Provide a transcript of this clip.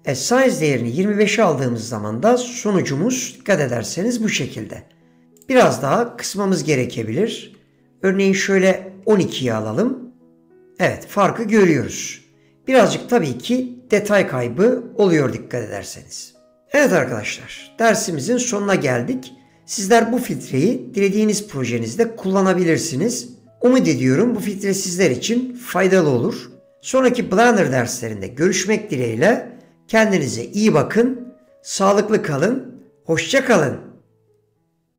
size değerini 25'e aldığımız zaman da sonucumuz dikkat ederseniz bu şekilde. Biraz daha kısmamız gerekebilir. Örneğin şöyle 12'yi alalım. Evet, farkı görüyoruz. Birazcık tabii ki detay kaybı oluyor dikkat ederseniz. Evet arkadaşlar, dersimizin sonuna geldik. Sizler bu filtreyi dilediğiniz projenizde kullanabilirsiniz. Umut ediyorum bu filtre sizler için faydalı olur. Sonraki Blender derslerinde görüşmek dileğiyle. Kendinize iyi bakın, sağlıklı kalın, hoşça kalın.